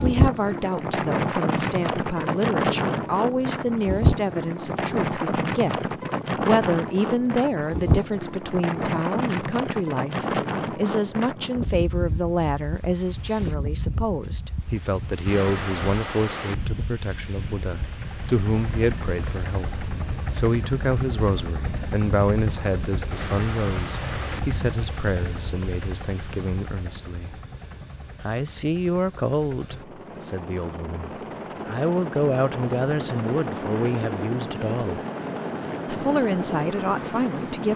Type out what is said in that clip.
We have our doubts, though, from the stamp upon literature, always the nearest evidence of truth we can get, whether, even there, the difference between town and country life is as much in favor of the latter as is generally supposed. He felt that he owed his wonderful escape to the protection of Buddha, to whom he had prayed for help. So he took out his rosary, and bowing his head as the sun rose, he said his prayers and made his thanksgiving earnestly. "I see you are cold," said the old woman. "I will go out and gather some wood, for we have used it all." With fuller insight, it ought finally to give